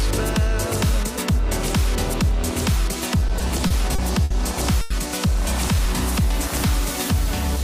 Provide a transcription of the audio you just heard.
(no speech)